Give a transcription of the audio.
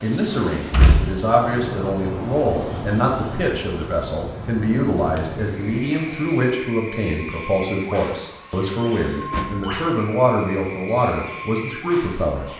In this arrangement, it is obvious that only the roll, and not the pitch of the vessel, can be utilized as the medium through which to obtain propulsive force. Was for wind, and the turbine water wheel for water was the screw propeller.